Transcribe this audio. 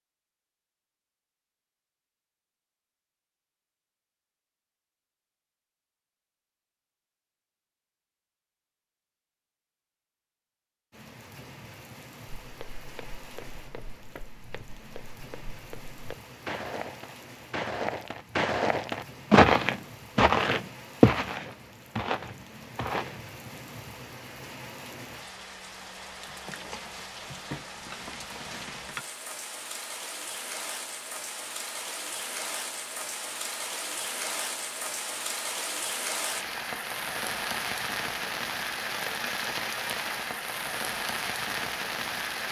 (no speech)